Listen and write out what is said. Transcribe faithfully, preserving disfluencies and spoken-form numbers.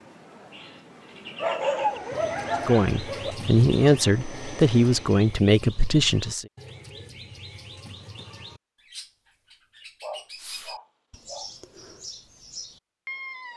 going, and he answered that he was going to make a petition to Caesar.